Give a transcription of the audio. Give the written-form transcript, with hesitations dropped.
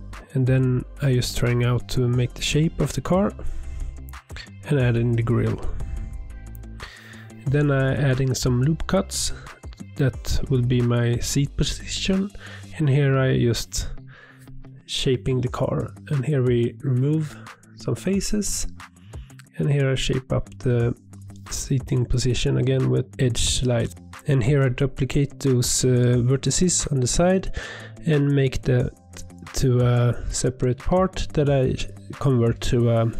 And then I just trying out to make the shape of the car and add in the grille. Then I adding some loop cuts. That will be my seat position, and here I just shaping the car, and here we remove some faces, and here I shape up the seating position again with edge slide, and here I duplicate those vertices on the side and make that to a separate part that I convert to a